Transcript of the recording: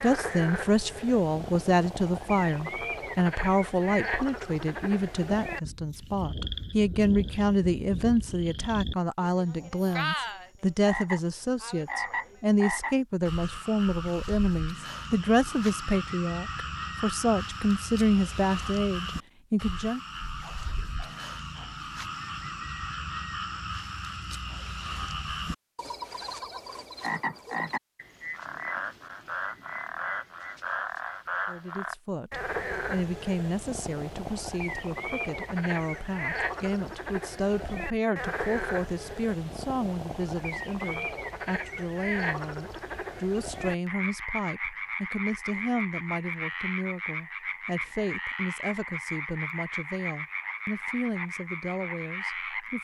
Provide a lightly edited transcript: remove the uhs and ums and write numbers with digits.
Just then fresh fuel was added to the fire, and a powerful light penetrated even to that distant spot. He again recounted the events of the attack on the island at Glenn's, the death of his associates, and the escape of their most formidable enemies. The dress of this patriarch, for such, considering his vast age, in conjunction at its foot, and it became necessary to proceed through a crooked and narrow path. Gamut, who had stood prepared to pour forth his spirit in song when the visitors entered, after delaying a moment, drew a strain from his pipe and commenced a hymn that might have worked a miracle, had faith in its efficacy been of much avail, and the feelings of the Delawares,